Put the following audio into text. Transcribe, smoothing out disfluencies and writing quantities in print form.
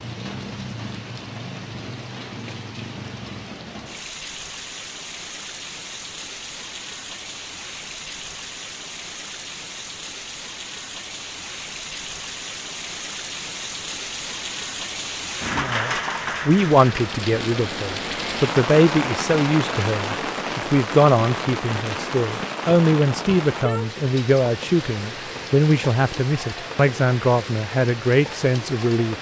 We wanted to get rid of her, but the baby is so used to her that we've gone on keeping her still. Only when Stiva comes and we go out shooting, then we shall have to miss it. Alexandrovna had a great sense of relief